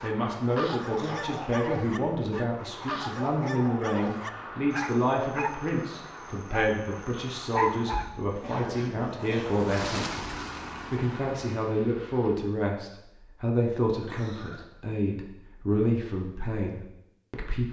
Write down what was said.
They must know that the wretched beggar who wanders about the streets of London in the rain leads the life of a prince compared with the British soldiers who are fighting out here for their country." We can fancy how they looked forward to rest, how they thought of comfort, aid, relief from pain.